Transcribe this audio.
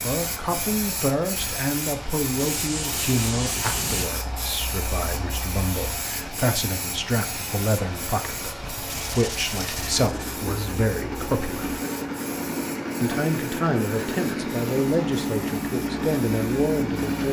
Coffee first and a parochial funeral afterwards, replied Mr. Bumble, fastening the strap of the leathern pocketbook, which, like himself, was very corpulent. From time to time, there were attempts by the legislature to extend an award to the